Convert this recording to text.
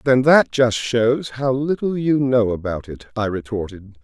"Then that just shows how little you know about it," I retorted.